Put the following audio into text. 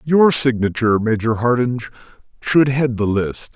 Your signature, Major Hardinge, should head the list.